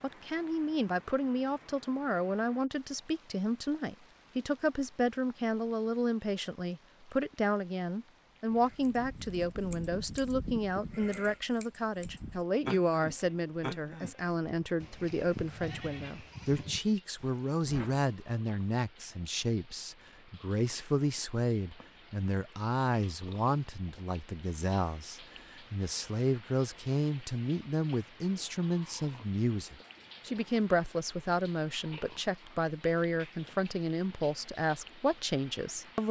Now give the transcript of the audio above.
What can he mean by putting me off till tomorrow, when I wanted to speak to him tonight?" He took up his bedroom candle a little impatiently, put it down again, and walking back to the open window, stood looking out in the direction of the cottage. "How late you are!" said Midwinter, as Allan entered through the open French window. Their cheeks were rosy red, and their necks and shapes gracefully swayed, and their eyes wantoned like the gazelle's, and the slave girls came to meet them with instruments of music. She became breathless without emotion, but checked by the barrier confronting an impulse to ask, "What changes?"